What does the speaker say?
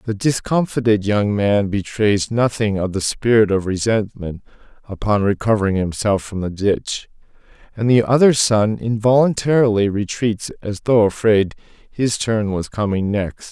The discomfited young man betrays nothing of the spirit of resentment upon recovering himself from the ditch, and the other son involuntarily retreats as though afraid his turn was coming next.